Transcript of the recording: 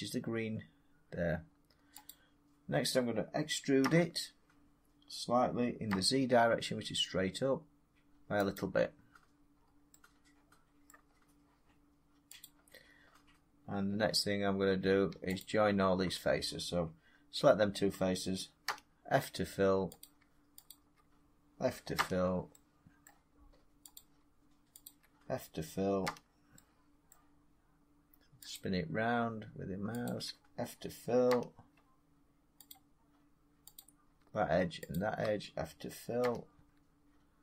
is the green there. Next I'm going to extrude it slightly in the Z direction, which is straight up, by a little bit. And the next thing I'm going to do is join all these faces. So select them two faces, F to fill, F to fill, F to fill, spin it round with the mouse, F to fill, that edge and that edge, F to fill,